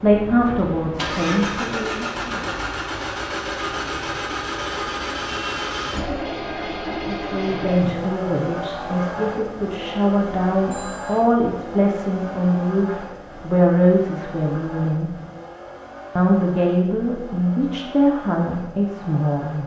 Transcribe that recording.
like afterwards then. Quickly bent over it as if it could shower down all its blessings on the roof where roses were blooming, down the gable in which there hung a small